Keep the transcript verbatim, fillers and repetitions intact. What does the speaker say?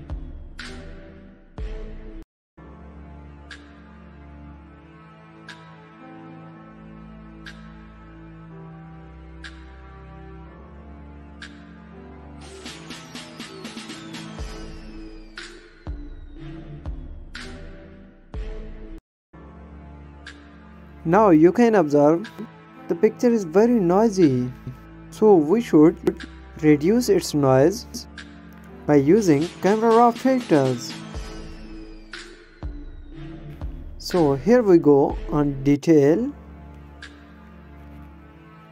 Now you can observe the picture is very noisy, so we should reduce its noise by using camera raw filters. So here we go on detail.